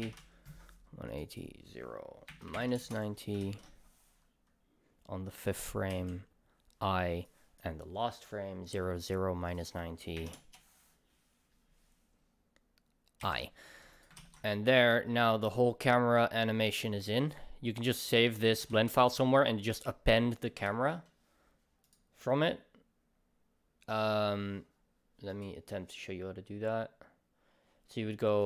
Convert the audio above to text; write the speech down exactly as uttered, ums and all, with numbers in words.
on A T zero minus ninety. On the fifth frame, I, and the last frame, zero, zero, minus ninety, I. And there, now the whole camera animation is in. You can just save this blend file somewhere and just append the camera from it. Um, let me attempt to show you how to do that. So you would go